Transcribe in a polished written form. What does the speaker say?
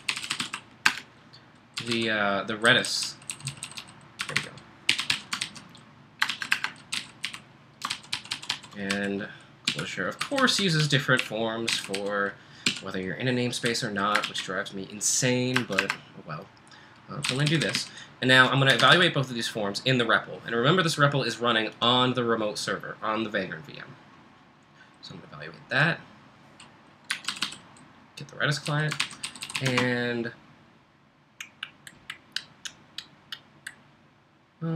the Redis. There we go. And Clojure, of course, uses different forms for whether you're in a namespace or not, which drives me insane, but oh well. So I'm going to do this. And now I'm going to evaluate both of these forms in the REPL. And remember, this REPL is running on the remote server, on the Vagrant VM. So I'm going to evaluate that. Get the Redis client. And